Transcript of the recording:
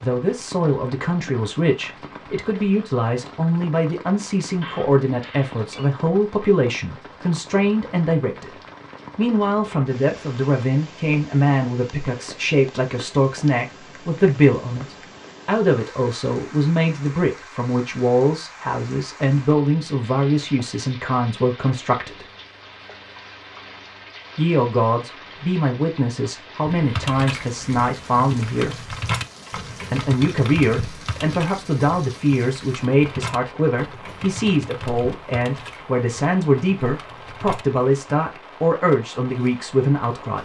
Though this soil of the country was rich, it could be utilized only by the unceasing coordinate efforts of a whole population, constrained and directed. Meanwhile, from the depth of the ravine came a man with a pickaxe shaped like a stork's neck, with the bill on it. Out of it also was made the brick from which walls, houses, and buildings of various uses and kinds were constructed. Ye, O gods, be my witnesses how many times has night found me here. And a new career, and perhaps to dull the fears which made his heart quiver, he seized a pole and, where the sands were deeper, propped the ballista or urged on the Greeks with an outcry.